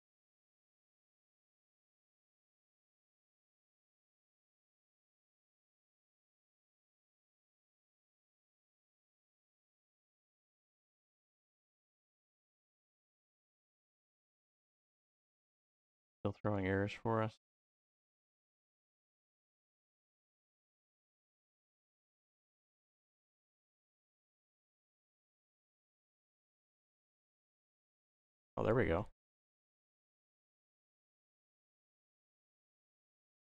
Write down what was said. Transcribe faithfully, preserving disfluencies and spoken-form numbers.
Still throwing errors for us. Oh, there we go.